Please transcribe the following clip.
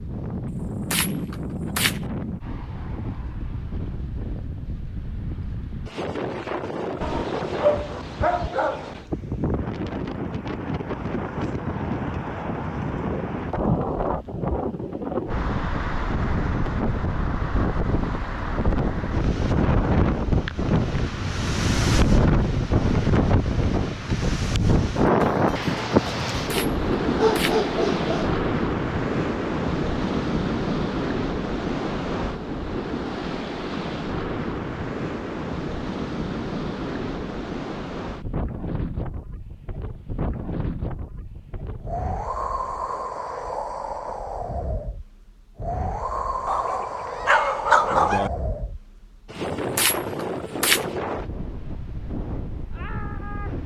(no speech)